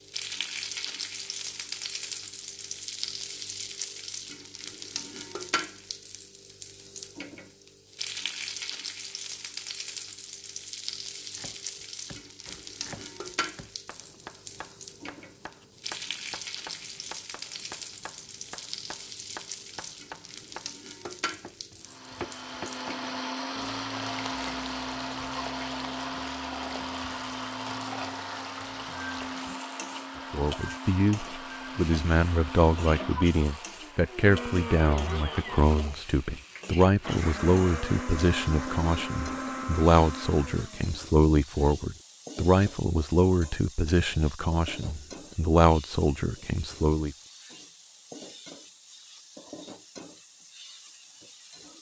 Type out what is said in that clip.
Was the youth, with his manner of dog-like obedience, got carefully down like a crone stooping. The rifle was lowered to a position of caution, and the loud soldier came slowly forward. The rifle was lowered to a position of caution, and the loud soldier came slowly